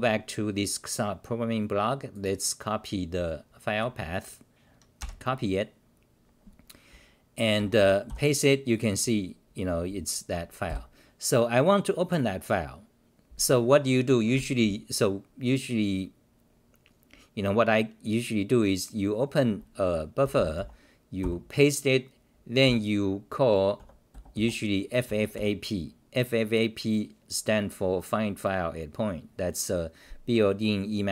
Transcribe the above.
back to this programming blog. Let's copy the file path, copy it, and paste it. You can see, it's that file. So I want to open that file. So what do you do? Usually, what I usually do is you open a buffer, you paste it, then you call usually FFAP. FFAP stand for find file at point. That's built-in Emacs